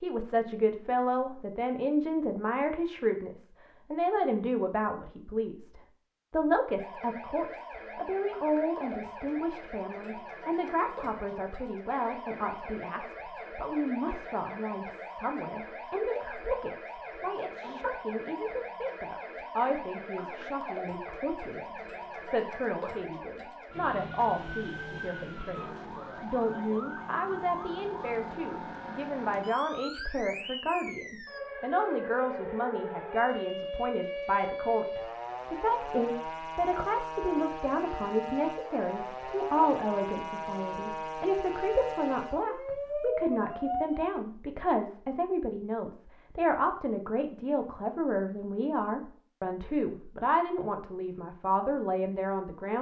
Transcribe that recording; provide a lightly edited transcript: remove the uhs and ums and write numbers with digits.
He was such a good fellow that them Injuns admired his shrewdness, and they let him do about what he pleased. The locusts, of course, a very old and distinguished family, and the grasshoppers are pretty well and ought to be asked, but we must draw a line somewhere. And the crickets, why, it's shocking even to think of. I think he is shockingly corpulent, said Colonel Katydid, not at all pleased to hear him praised. Don't you? I was at the inn fair too, given by John H. Parrott for guardian, and only girls with money had guardians appointed by the court. The fact is that a class to be looked down upon is necessary to all elegant society, and if the crickets were not black, we could not keep them down, because, as everybody knows, they are often a great deal cleverer than we are. Run too, but I didn't want to leave my father laying there on the ground